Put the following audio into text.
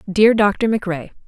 Dear Dr. McRae,